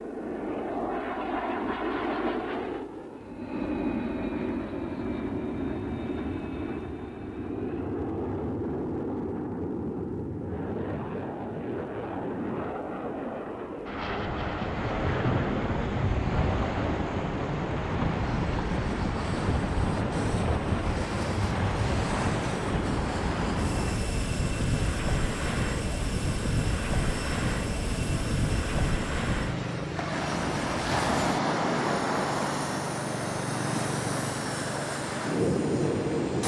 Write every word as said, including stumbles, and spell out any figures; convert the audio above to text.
(no speech)